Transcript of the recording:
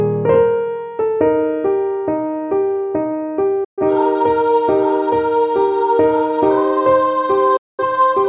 (no speech)